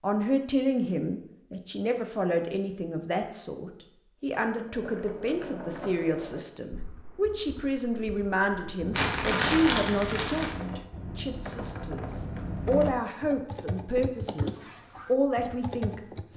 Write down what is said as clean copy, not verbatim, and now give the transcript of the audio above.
On her telling him that she never followed anything of that sort, he undertook a defense of the serial system, which she presently reminded him that she had not attacked. Chit sisters, all our hopes and purposes, all that we think